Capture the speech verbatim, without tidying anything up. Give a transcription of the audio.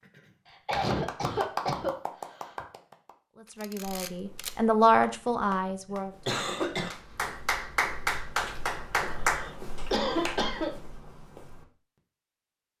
Its regularity, and the large, full eyes were